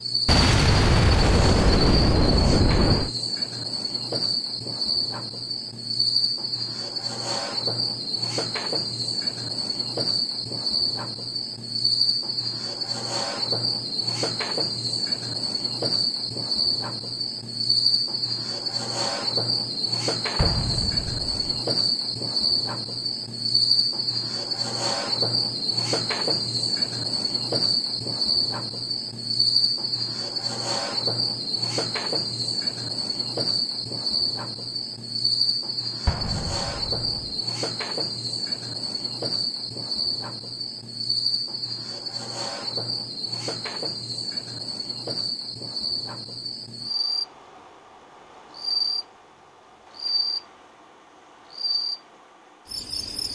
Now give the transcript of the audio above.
(no speech)